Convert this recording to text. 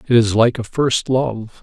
It is like a first love.